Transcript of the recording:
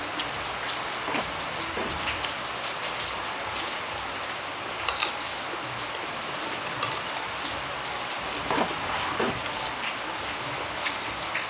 (no speech)